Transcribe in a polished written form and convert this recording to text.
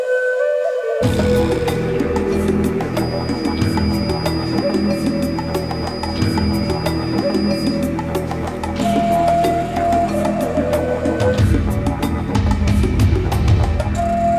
(no speech)